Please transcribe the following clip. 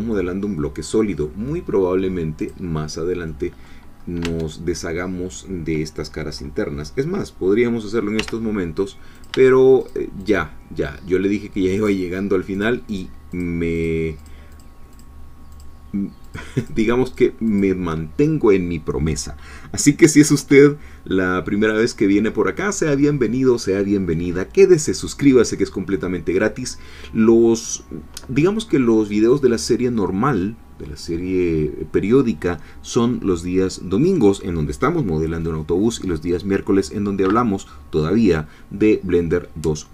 modelando un bloque sólido. Muy probablemente más adelante nos deshagamos de estas caras internas. Es más, podríamos hacerlo en estos momentos, pero ya, yo le dije que ya iba llegando al final y digamos que me mantengo en mi promesa. Así que si es usted la primera vez que viene por acá, sea bienvenido, sea bienvenida, quédese, suscríbase, que es completamente gratis. Digamos que los videos de la serie normal, de la serie periódica, son los días domingos, en donde estamos modelando un autobús, y los días miércoles, en donde hablamos todavía de Blender 2.0.